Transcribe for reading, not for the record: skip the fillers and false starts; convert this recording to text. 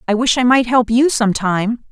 I wish I might help you sometime.